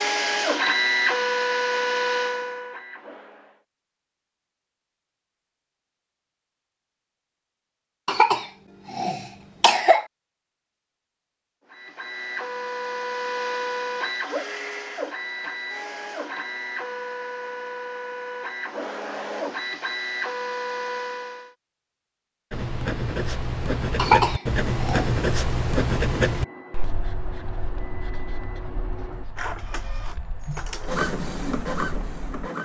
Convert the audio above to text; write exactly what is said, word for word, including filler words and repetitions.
(no speech)